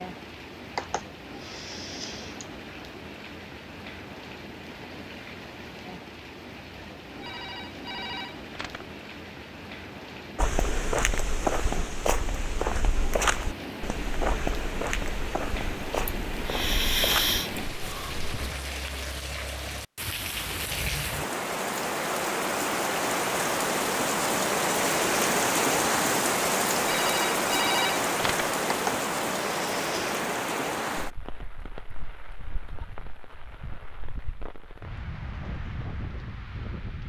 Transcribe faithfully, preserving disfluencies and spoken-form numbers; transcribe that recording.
(no speech)